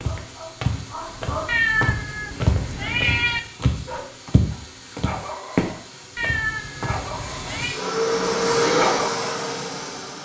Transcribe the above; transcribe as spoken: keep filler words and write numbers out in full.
(no speech)